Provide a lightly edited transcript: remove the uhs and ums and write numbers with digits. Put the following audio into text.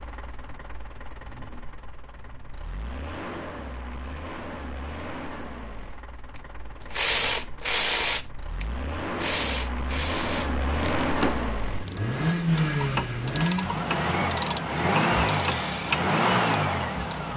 (no speech)